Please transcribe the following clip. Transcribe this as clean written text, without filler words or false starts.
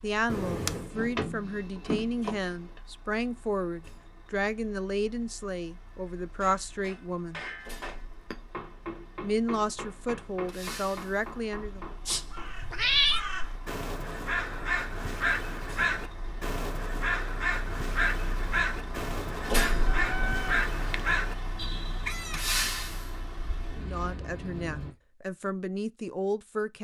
The animal, freed from her detaining hand, sprang forward, dragging the laden sleigh over the prostrate woman. Min lost her foothold and fell directly under the... knot at her neck, and from beneath the old fur cap